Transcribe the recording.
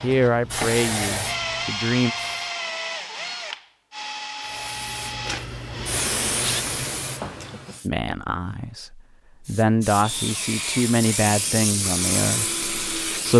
Here I pray you to dream. Man eyes. Then doth he see too many bad things on the earth. So